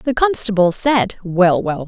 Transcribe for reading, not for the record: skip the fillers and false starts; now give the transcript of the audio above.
The constable said, "Well, well,